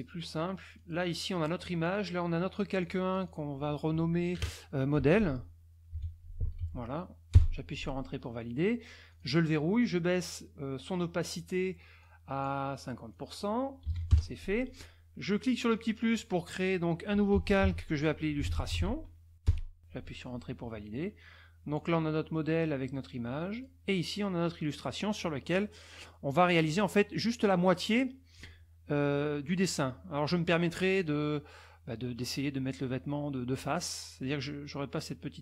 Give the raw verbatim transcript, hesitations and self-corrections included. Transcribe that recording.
C'est plus simple. Là, ici, on a notre image. Là, on a notre calque un qu'on va renommer euh, modèle. Voilà. J'appuie sur Entrée pour valider. Je le verrouille. Je baisse euh, son opacité à cinquante pour cent. C'est fait. Je clique sur le petit plus pour créer donc un nouveau calque que je vais appeler illustration. J'appuie sur Entrée pour valider. Donc là, on a notre modèle avec notre image. Et ici, on a notre illustration sur laquelle on va réaliser en fait juste la moitié euh, du dessin. Alors, je me permettrai de, bah, de, d'essayer de mettre le vêtement de, de face. C'est-à-dire que je n'aurai pas cette petite